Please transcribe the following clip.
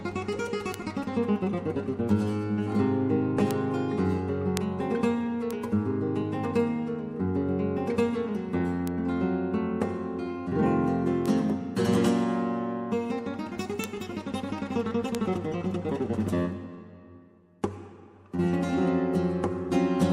(no speech)